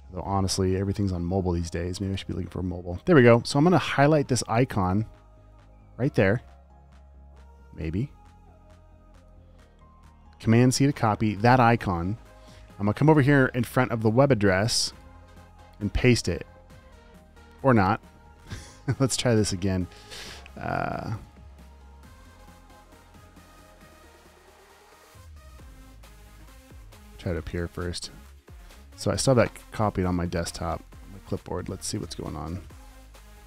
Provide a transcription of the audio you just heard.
Though honestly, everything's on mobile these days. Maybe I should be looking for mobile. There we go. So I'm going to highlight this icon right there. Maybe. Command C to copy that icon. I'm going to come over here in front of the web address and paste it. Or not. Let's try this again. Try it up here first. So I still have that copied on my desktop, my clipboard. Let's see what's going on.